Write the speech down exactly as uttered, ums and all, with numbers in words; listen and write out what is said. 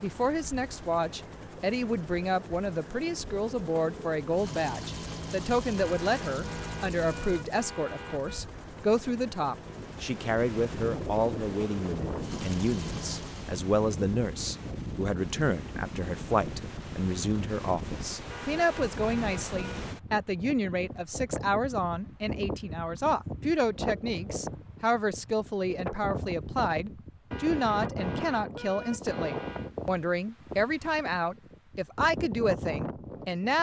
Before his next watch, Eddie would bring up one of the prettiest girls aboard for a gold badge, the token that would let her, under approved escort of course, go through the top. She carried with her all her waiting women and unions, as well as the nurse, who had returned after her flight and resumed her office. Cleanup was going nicely, at the union rate of six hours on and eighteen hours off. Judo techniques, however skillfully and powerfully applied, do not and cannot kill instantly. Wondering, every time out, if I could do a thing, and now